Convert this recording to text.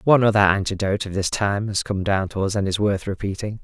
One other anecdote of this time has come down to us and is worth repeating.